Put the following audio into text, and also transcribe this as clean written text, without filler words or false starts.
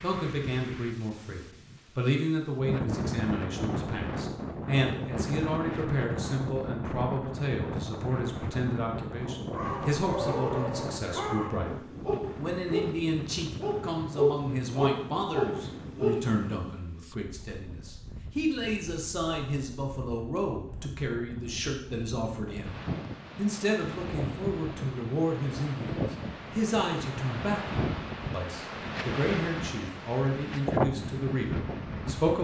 Duncan began to breathe more freely, believing that the weight of his examination was past, and, as he had already prepared a simple and probable tale to support his pretended occupation, his hopes of ultimate success grew brighter. "When an Indian chief comes among his white fathers," returned Duncan with great steadiness, "he lays aside his buffalo robe to carry the shirt that is offered him. Instead of looking forward to reward his Indians, his eyes are turned backward." The gray-haired chief, already introduced to the reader, spoke